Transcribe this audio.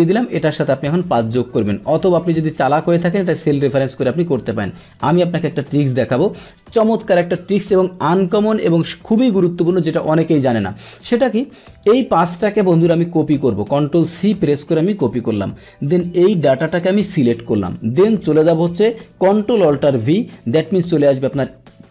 দিলাম, এটার সাথে আপনি এখন 5 যোগ করবেন। অথবা আপনি যদি চালাক হয়ে থাকেন এটা সেল রেফারেন্স করে আপনি করতে পারেন। আমি আপনাকে একটা ট্রিক্স দেখাবো, চমৎকার একটা ট্রিক্স এবং আনকমন এবং খুবই গুরুত্বপূর্ণ, যেটা অনেকেই জানে না। সেটা কি, এই 5টাকে বন্ধুরা আমি কপি করব, Ctrl+C প্রেস করে আমি কপি করলাম, দেন এই ডাটাটাকে আমি সিলেক্ট করলাম, দেন চলে যাব হচ্ছে Ctrl+Alt+V, দ্যাট মিনস চলে আসবে আপনার